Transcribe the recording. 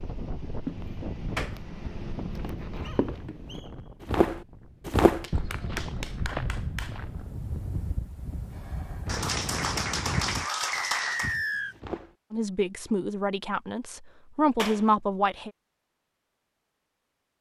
On his big, smooth, ruddy countenance rumpled his mop of white hair.